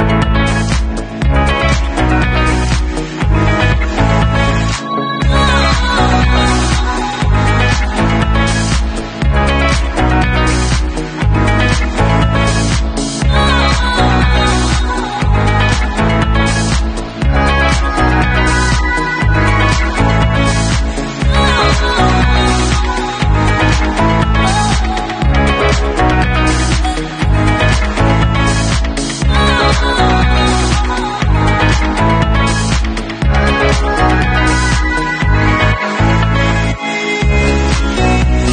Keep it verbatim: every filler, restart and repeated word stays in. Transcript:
(no speech)